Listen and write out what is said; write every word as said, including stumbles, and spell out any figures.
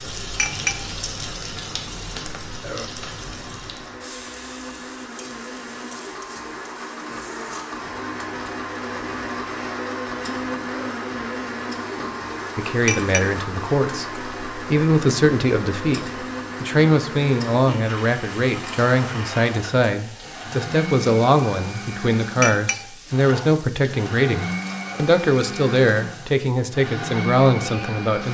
and carry the matter into the courts. Even with the certainty of defeat, the train was spinning along at a rapid rate, jarring from side to side. The step was a long one between the cars, and there was no protecting grating. The conductor was still there, taking his tickets and growling something about